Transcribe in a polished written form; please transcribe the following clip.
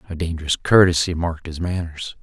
A dangerous courtesy marked his manners.